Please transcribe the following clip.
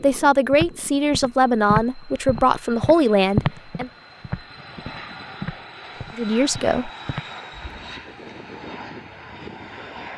They saw the great cedars of Lebanon, which were brought from the Holy Land, and 100 years ago.